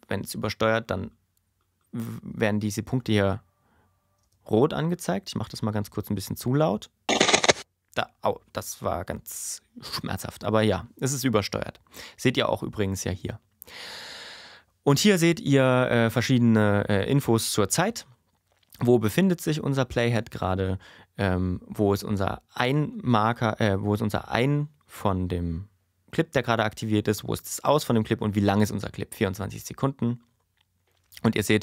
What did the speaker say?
wenn es übersteuert, dann werden diese Punkte hier rot angezeigt. Ich mache das mal ganz kurz ein bisschen zu laut. Das war ganz schmerzhaft, aber ja, es ist übersteuert. Seht ihr auch übrigens ja hier. Und hier seht ihr verschiedene Infos zur Zeit. Wo befindet sich unser Playhead gerade? Wo ist unser Ein-Marker, wo ist unser Ein von dem Clip, der gerade aktiviert ist? Wo ist das Aus von dem Clip und wie lang ist unser Clip? 24 Sekunden. Und ihr seht,